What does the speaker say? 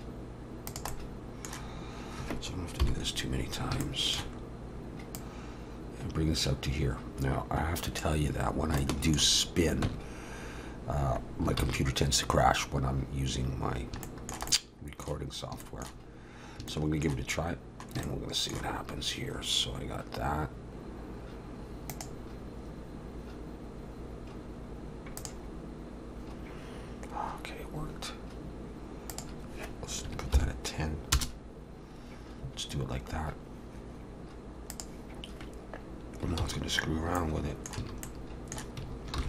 So I don't have to do this too many times. And bring this out to here. Now, I have to tell you that when I do spin, my computer tends to crash when I'm using my recording software. So we're going to give it a try, and we're going to see what happens here. So I got that. Okay, it worked. Let's put that at 10. Let's do it like that. And now it's going to screw around with it.